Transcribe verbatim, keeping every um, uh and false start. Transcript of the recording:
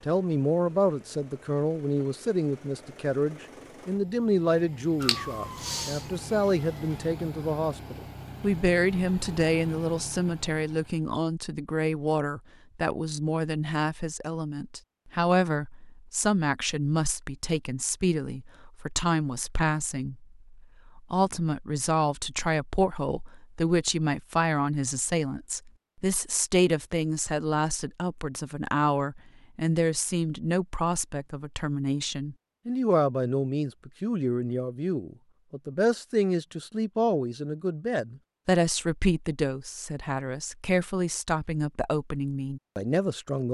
"Tell me more about it," said the colonel when he was sitting with Mister Ketteridge in the dimly lighted jewelry shop after Sally had been taken to the hospital. "We buried him today in the little cemetery looking on to the gray water that was more than half his element. However, some action must be taken speedily, for time was passing. Altamont resolved to try a porthole through which he might fire on his assailants. This state of things had lasted upwards of an hour, and there seemed no prospect of a termination. And you are by no means peculiar in your view, but the best thing is to sleep always in a good bed." "Let us repeat the dose," said Hatteras, carefully stopping up the opening vein. "I never strung